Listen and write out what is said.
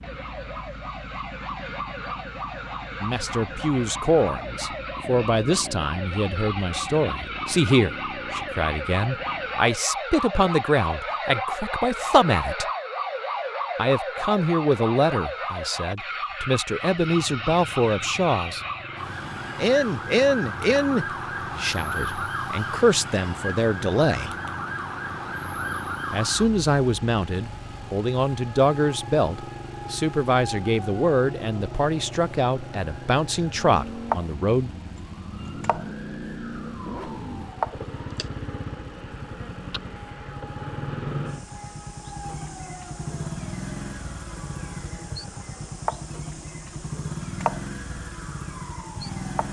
Master Pew's corns, for by this time he had heard my story. "See here," she cried again. "I spit upon the ground and crack my thumb at it." "I have come here with a letter," I said, "to Mr. Ebenezer Balfour of Shaw's." In, shouted, and cursed them for their delay. As soon as I was mounted, holding on to Dogger's belt, the supervisor gave the word, and the party struck out at a bouncing trot on the road.